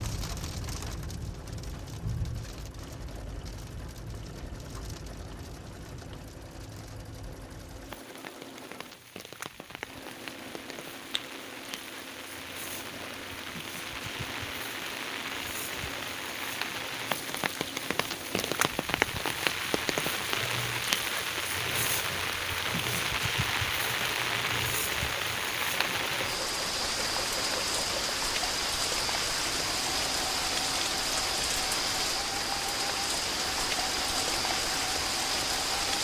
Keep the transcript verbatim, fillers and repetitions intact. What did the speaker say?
(no speech)